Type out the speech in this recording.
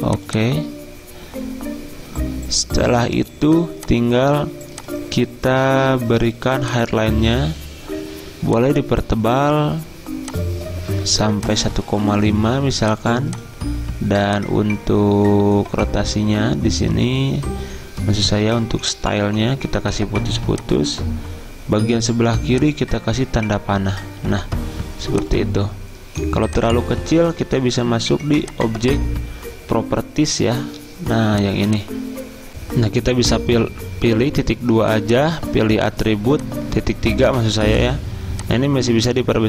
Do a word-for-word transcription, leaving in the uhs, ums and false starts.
Oke. Setelah itu tinggal kita berikan hairline-nya. Boleh dipertebal sampai satu koma lima misalkan. Dan untuk rotasinya di sini, maksud saya untuk stylenya kita kasih putus-putus. Bagian sebelah kiri kita kasih tanda panah. Nah, seperti itu. Kalau terlalu kecil kita bisa masuk di objek properties ya. Nah, yang ini. Nah, kita bisa pilih, pilih titik dua aja, pilih atribut titik tiga maksud saya ya. Nah, ini masih bisa diperbesar